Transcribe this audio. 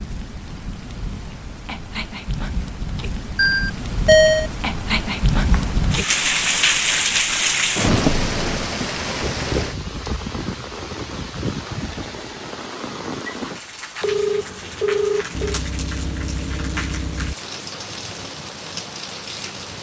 (no speech)